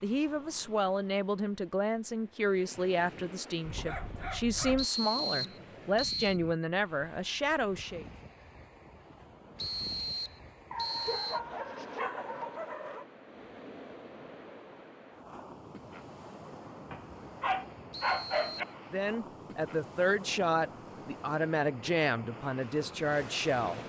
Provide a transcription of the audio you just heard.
The heave of a swell enabled him to glance incuriously after the steamship. She seemed smaller, less genuine than ever, a shadow shape. Then, at the third shot, the automatic jammed upon a discharged shell.